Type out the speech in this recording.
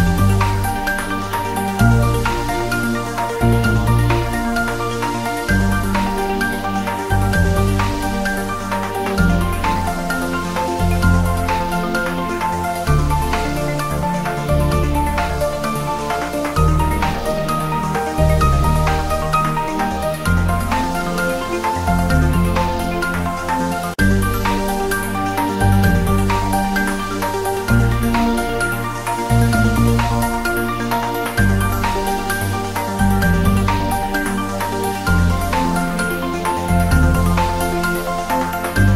(no speech)